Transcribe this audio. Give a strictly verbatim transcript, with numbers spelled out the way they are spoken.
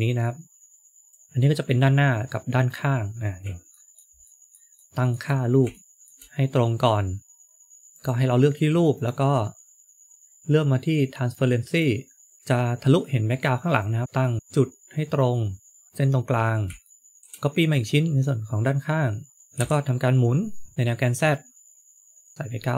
นี้นะครับอันนี้ก็จะเป็นด้านหน้ากับด้านข้างอ่านี่ตั้งค่ารูปให้ตรงก่อนก็ให้เราเลือกที่รูปแล้วก็เลือกมาที่ transparency จะทะลุเห็นแบ็คกราวด์ข้างหลังนะครับตั้งจุดให้ตรงเส้นตรงกลาง copy มาอีกชิ้นในส่วนของด้านข้างแล้วก็ทำการหมุนในแนวแกน Z ใส่แบ็คกราวด์